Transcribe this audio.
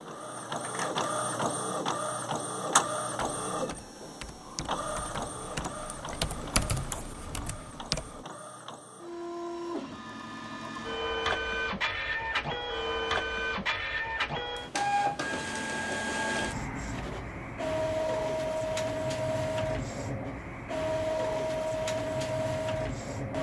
(no speech)